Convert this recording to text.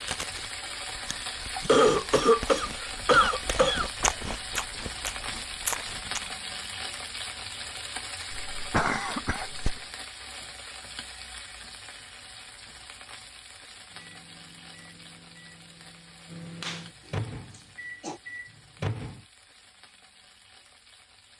(no speech)